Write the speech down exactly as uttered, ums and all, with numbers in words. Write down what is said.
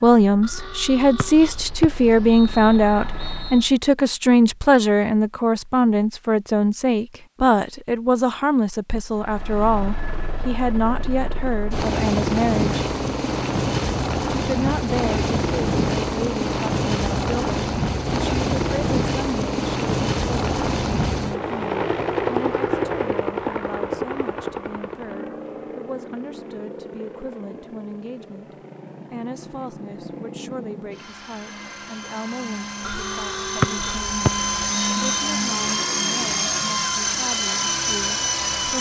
Williams, she had ceased to fear being found out, and she took a strange pleasure in the correspondence for its own sake. But it was a harmless epistle after all. He had not yet heard of Anna's marriage. She could not bear to hear the great lady talking about Gilbert, and she was afraid that some day she would be told how she was coming home. When an Exeter will had allowed so much to be inferred, it was understood to be equivalent to an engagement. Anna's falseness would surely break his heart, and Alma winced at the thought of his pain. If he had lied, Laura must be sadly displeased.